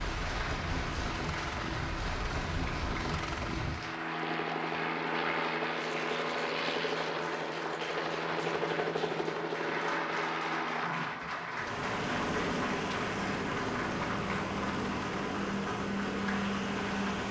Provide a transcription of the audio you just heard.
(no speech)